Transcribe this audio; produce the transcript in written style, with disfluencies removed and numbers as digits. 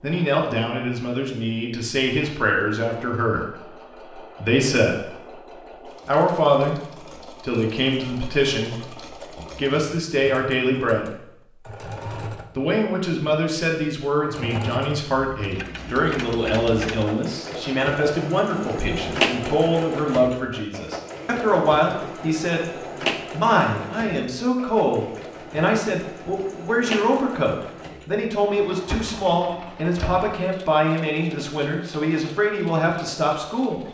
Then he knelt down at his mother's knee to say his prayers after her. They said, "Our Father," till they came to the petition, "Give us this day our daily bread." The way in which his mother said these words made Johnny's heart ache. During little Ella's illness, she manifested wonderful patience and told of her love for Jesus. After a while, he said, "My, I am so cold." And I said, "Well, where's your overcoat?" Then he told me it was too small, and his papa can't buy him any this winter, so he is afraid he will have to stop school.